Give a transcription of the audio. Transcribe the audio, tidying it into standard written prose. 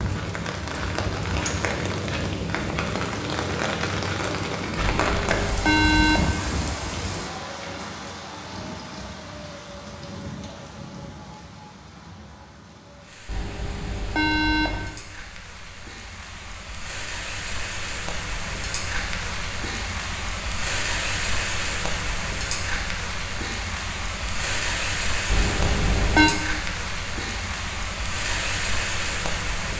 (no speech)